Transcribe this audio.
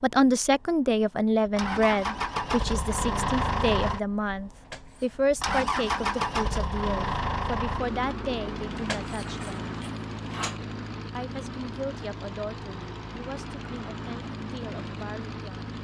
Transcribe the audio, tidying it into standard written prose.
But on the second day of unleavened bread, which is the 16th day of the month, they first partake of the fruits of the earth, for before that day they do not touch them. I has been guilty of adultery. He was to bring a 10th deal of barley wine.